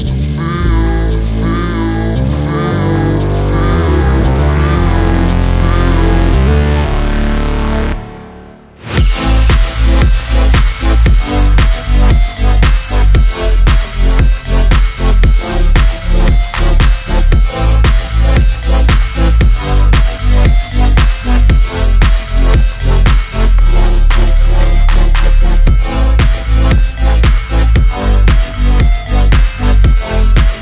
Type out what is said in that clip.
(no speech)